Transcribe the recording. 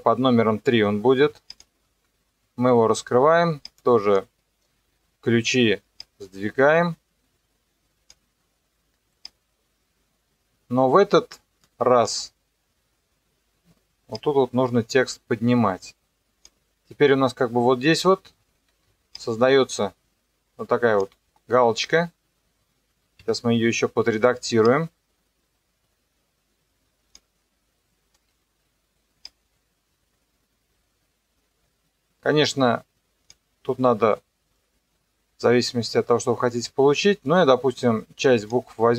под номером 3 он будет. Мы его раскрываем. Тоже ключи сдвигаем. Но в этот раз вот тут вот нужно текст поднимать. Теперь у нас как бы вот здесь вот создается вот такая вот галочка. Сейчас мы ее еще подредактируем. Конечно, тут надо в зависимости от того, что вы хотите получить. Но я, допустим, часть букв возьму.